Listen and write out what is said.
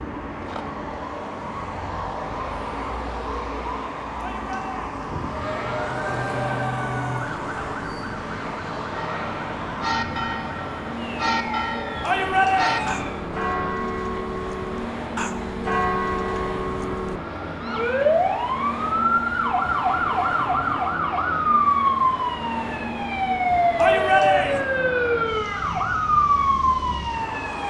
(no speech)